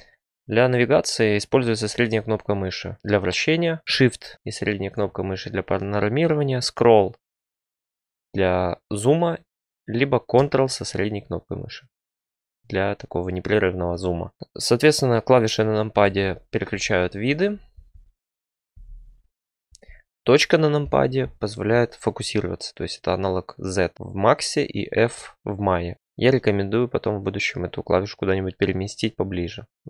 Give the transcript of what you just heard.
Для навигации используется средняя кнопка мыши для вращения, Shift и средняя кнопка мыши для панорамирования, Scroll для зума, либо Ctrl со средней кнопкой мыши для такого непрерывного зума. Соответственно, клавиши на нампаде переключают виды. Точка на нампаде позволяет фокусироваться, то есть это аналог Z в Максе и F в Maya. Я рекомендую потом в будущем эту клавишу куда-нибудь переместить поближе.